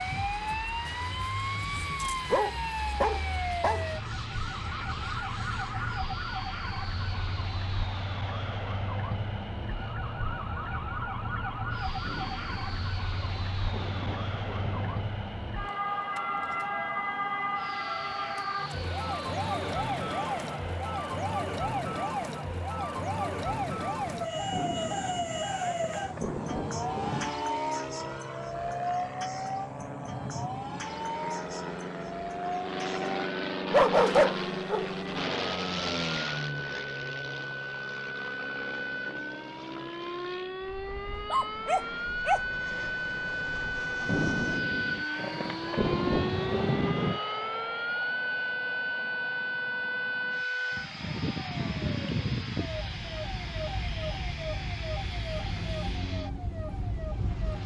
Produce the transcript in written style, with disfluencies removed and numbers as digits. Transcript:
(no speech)